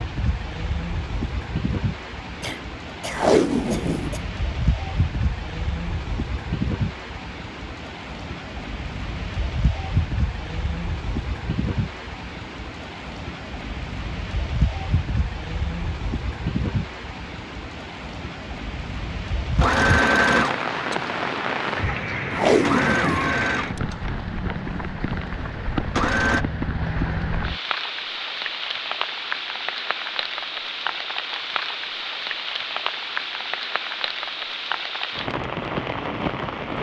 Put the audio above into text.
(no speech)